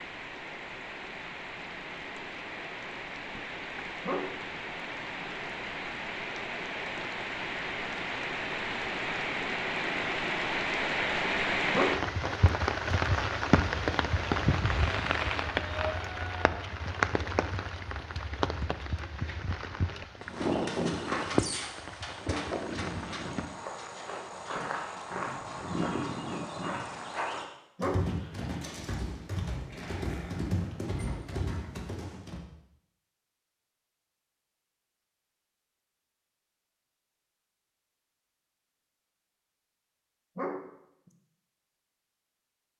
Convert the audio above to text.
(no speech)